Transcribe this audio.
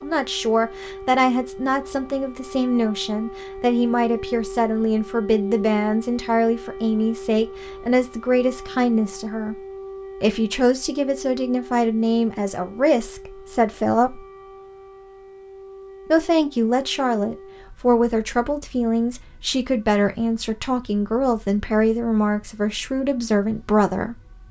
I'm not sure that I had not something of the same notion, that he might appear suddenly and forbid the banns entirely for Amy's sake, and as the greatest kindness to her. "If you chose to give it so dignified a name as a risk," said Philip. "No, thank you, let Charlotte," for with her troubled feelings she could better answer talking girls than parry the remarks of her shrewd observant brother.